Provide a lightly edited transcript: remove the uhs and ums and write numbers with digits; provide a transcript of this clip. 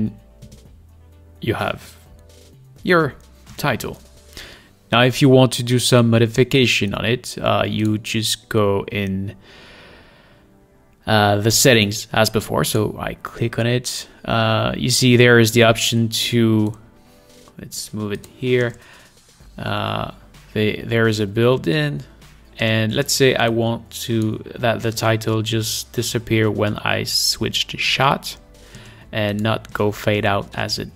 you have your title. Now, if you want to do some modification on it, you just go in the settings as before. So I click on it. You see there is the option to, let's move it here. There is a built-in, and let's say I want that the title just disappear when I switch to shot and not go fade out as it